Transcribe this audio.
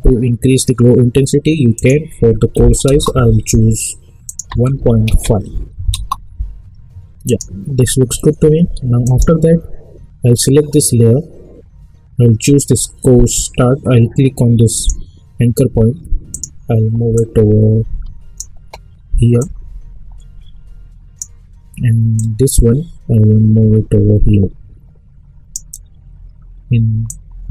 To increase the glow intensity, you can. For the core size, I will choose 1.5. Yeah, this looks good to me. Now after that, I'll select this layer. I'll choose this course start. I'll click on this anchor point. I'll move it over here, and this one I will move it over here in